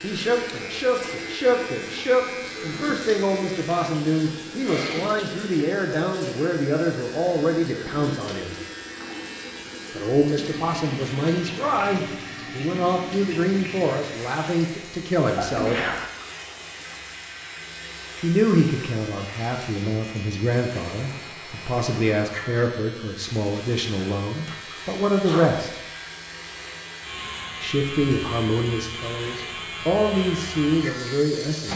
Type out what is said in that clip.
He shook and shook and shook and shook, and first thing old Mr. Possum knew, he was flying through the air down to where the others were all ready to pounce on him. But old Mr. Possum was mighty spry. He went off through the green forest, laughing to kill himself. He knew he could count on half the amount from his grandfather, and possibly ask Fairford for a small additional loan. But what of the rest? Shifty and harmonious fellows, all these seemed of the very essence